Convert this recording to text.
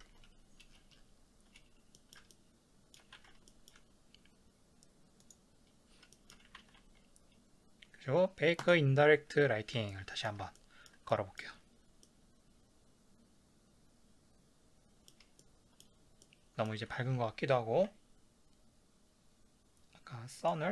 그리고 베이커 인다이렉트 라이팅을 다시 한번 걸어볼게요. 너무 이제 밝은 것 같기도 하고, 아까 선을